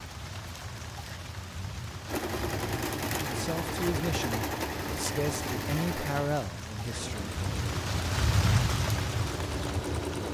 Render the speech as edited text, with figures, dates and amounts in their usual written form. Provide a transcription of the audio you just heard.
Himself to his mission with scarcely any parallel in history.